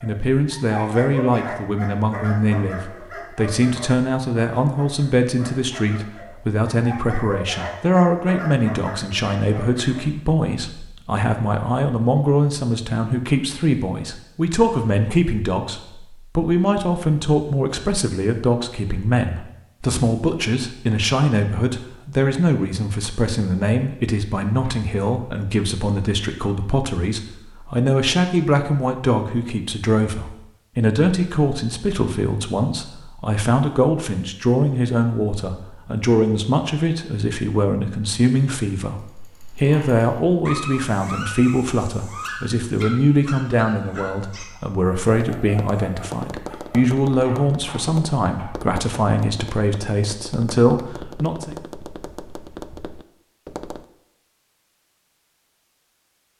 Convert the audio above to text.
In appearance they are very like the women among whom they live. They seem to turn out of their unwholesome beds into the street without any preparation. There are a great many dogs in shy neighbourhoods who keep boys. I have my eye on a mongrel in Somerstown who keeps 3 boys. We talk of men keeping dogs, but we might often talk more expressively of dogs keeping men. The small butcher's in a shy neighbourhood, there is no reason for suppressing the name. It is by Notting Hill and gives upon the district called the Potteries. I know a shaggy black and white dog who keeps a drover. In a dirty court in Spitalfields once, I found a goldfinch drawing his own water, and drawing as much of it as if he were in a consuming fever. Here they are always to be found in a feeble flutter, as if they were newly come down in the world, and were afraid of being identified. Usual low haunts for some time, gratifying his depraved tastes, until, not